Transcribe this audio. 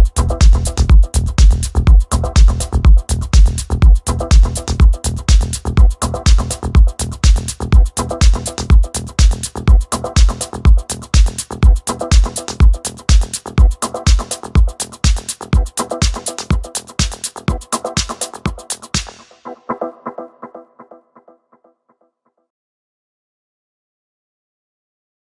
(no speech)